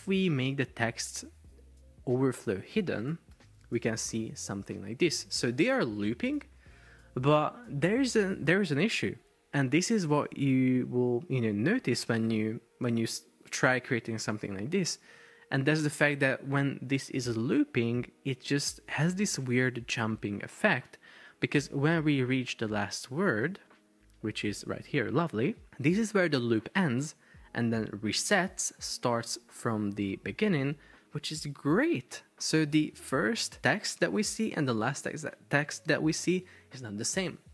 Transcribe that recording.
we make the text overflow hidden, we can see something like this. So they are looping, but there's an issue, and this is what you will notice when you try creating something like this. And that's the fact that when this is looping, it just has this weird jumping effect, because when we reach the last word, which is right here, lovely, this is where the loop ends and then resets, starts from the beginning, which is great. So the first text that we see and the last text that we see is not the same.